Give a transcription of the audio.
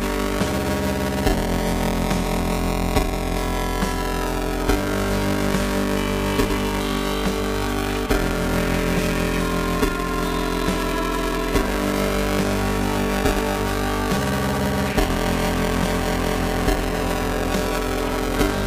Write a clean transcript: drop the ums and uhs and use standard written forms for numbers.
(no speech)